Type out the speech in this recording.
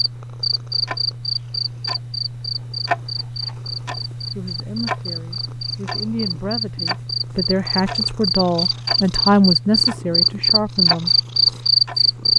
To his emissary, with Indian brevity, but their hatchets were dull, and time was necessary to sharpen them.